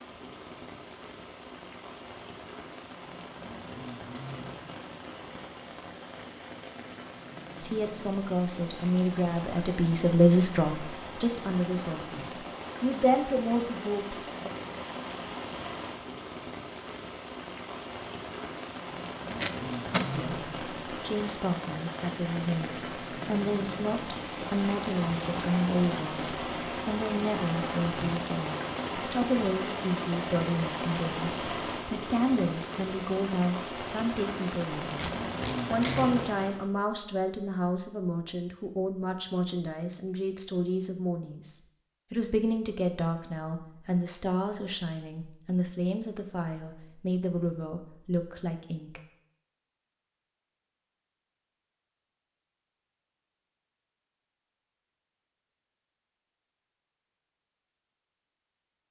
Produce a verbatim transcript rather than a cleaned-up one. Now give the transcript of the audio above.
He had swum across it and made a grab at a piece of Liz's frock just under the surface. You then promote the hopes. James Parkins, that was his name, and there is not another like it coming over, and they're never going to again. Trouble is, you see, Birdie and David, the candles, when he goes out, can't take people with him. Once upon a time, a mouse dwelt in the house of a merchant who owned much merchandise and great stories of monies. It was beginning to get dark now, and the stars were shining, and the flames of the fire made the river look like ink.